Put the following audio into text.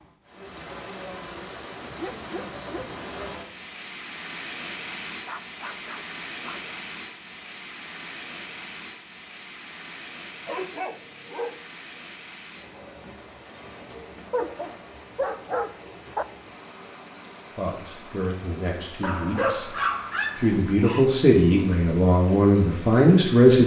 But during the next 2 weeks, through the beautiful city ran along one of the finest residences